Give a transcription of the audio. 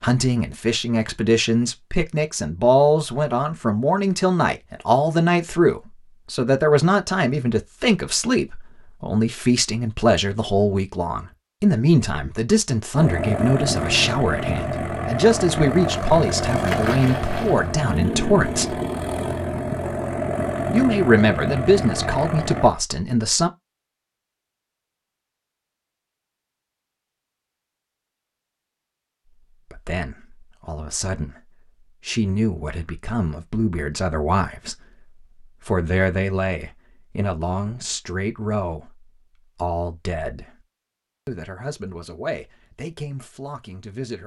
Hunting and fishing expeditions, picnics and balls went on from morning till night and all the night through, so that there was not time even to think of sleep, only feasting and pleasure the whole week long. In the meantime, the distant thunder gave notice of a shower at hand, and just as we reached Polly's tavern, the rain poured down in torrents. You may remember that business called me to Boston in the summer. But then, all of a sudden, she knew what had become of Bluebeard's other wives. For there they lay, in a long, straight row, all dead. That her husband was away, they came flocking to visit her.